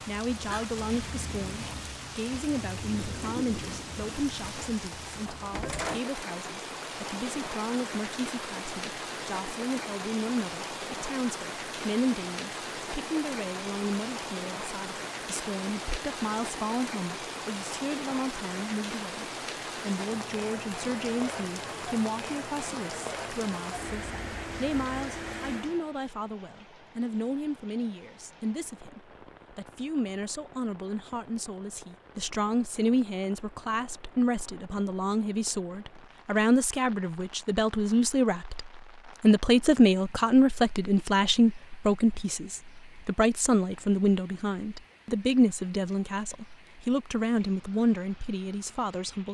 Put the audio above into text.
Now he jogged along to the square, gazing about him with calm interest at open shops and booths and tall, gabled houses, at the busy throng of merchants and craftsmen, jostling and helping one another, at townsfolk, men and dames, picking their way along the muddy pier outside of it. The square had picked up Miles' fallen helmet as the Sieur de la Montagne moved away, and Lord George and Sir James Lee came walking across the lists to where Miles still sat. Nay, Miles, I do know thy father well, and have known him for many years, and this of him, that few men are so honourable in heart and soul as he. The strong, sinewy hands were clasped and rested upon the long, heavy sword, around the scabbard of which the belt was loosely wrapped, and the plates of mail caught and reflected in flashing, broken pieces, the bright sunlight from the window behind. The bigness of Devlin Castle. He looked around him with wonder and pity at his father's humble